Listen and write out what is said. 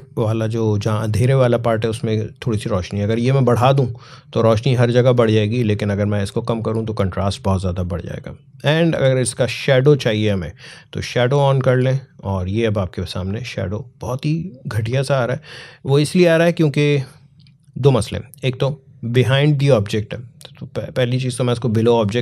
वाला जो जहाँ अंधेरे वाला पार्ट है उसमें थोड़ी सी रोशनी, अगर ये मैं बढ़ा दूँ तो रोशनी हर जगह बढ़ जाएगी, लेकिन अगर मैं इसको कम करूँ तो कंट्रास्ट बहुत ज़्यादा बढ़ जाएगा। एंड अगर इसका शेडो चाहिए हमें तो शेडो ऑन कर लें, और ये अब आपके सामने शेडो बहुत ही घटिया सा आ रहा है। वो इसलिए आ रहा है क्योंकि दो मसले, एक तो बिहाइंड दी ऑब्जेक्ट है, तो पहली चीज़ तो मैं इसको बिलो ऑब्जेक्ट